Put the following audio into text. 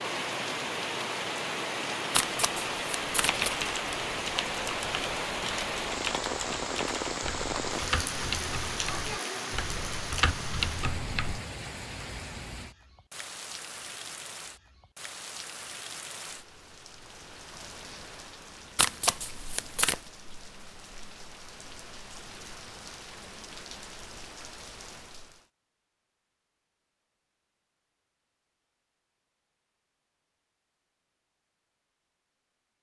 (no speech)